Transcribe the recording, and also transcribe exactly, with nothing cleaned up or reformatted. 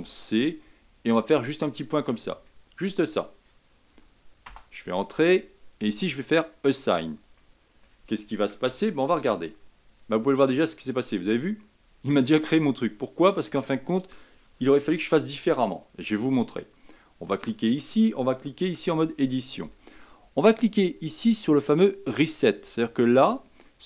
C, et on va faire juste un petit point comme ça. Juste ça. Je fais entrer, et ici je vais faire assign. Qu'est-ce qui va se passer? Ben, on va regarder. Ben, vous pouvez voir déjà ce qui s'est passé. Vous avez vu? Il m'a déjà créé mon truc. Pourquoi? Parce qu'en fin de compte, il aurait fallu que je fasse différemment. Et je vais vous montrer. On va cliquer ici, on va cliquer ici en mode édition. On va cliquer ici sur le fameux reset. C'est-à-dire que là,